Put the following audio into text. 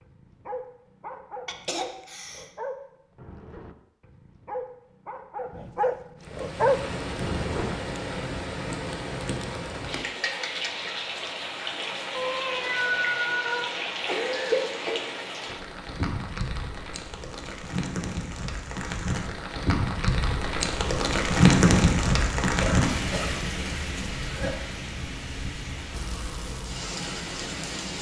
(no speech)